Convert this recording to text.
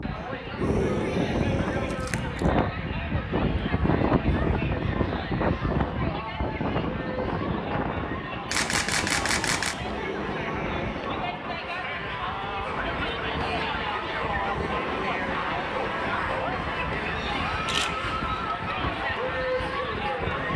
(no speech)